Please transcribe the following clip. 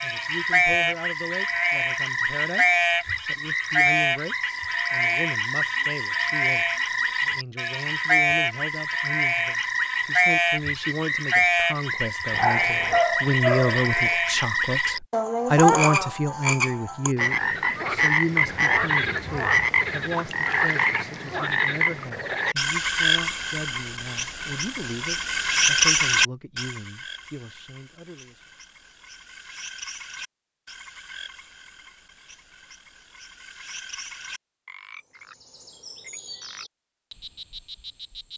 And if you can pull her out of the lake, let her come to paradise. But if the onion breaks, then the woman must stay where she is. The angel ran to the woman and held out the onion to her. She sent for me. She wanted to make a conquest of me to win me over with her chocolate. I don't want to feel angry with you, so you must be hungry too. I've lost a treasure such as you have never had, and you cannot judge me now. Would you believe it? I sometimes look at you and feel ashamed, utterly ashamed.